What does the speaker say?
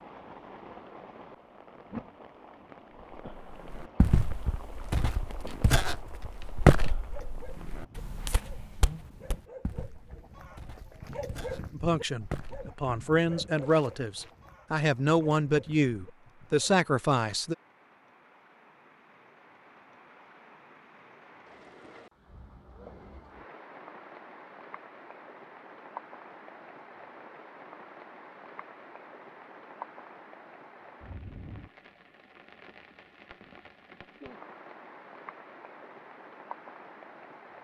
Compunction upon friends and relatives. I have no one but you. The sacrifice.